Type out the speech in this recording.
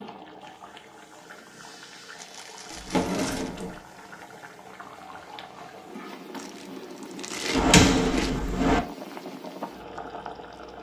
(no speech)